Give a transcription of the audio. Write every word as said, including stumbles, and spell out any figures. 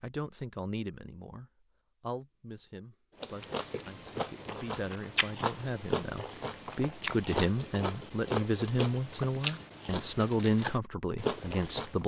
I don't think I'll need him anymore. I'll miss him, but I think it will be better if I don't have him now. Be good to him and let me visit him once in a while." And snuggled in comfortably against the